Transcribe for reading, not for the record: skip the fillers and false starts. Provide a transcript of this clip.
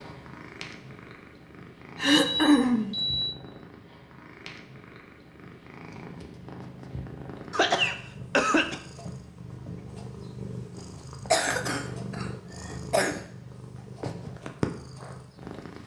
(no speech)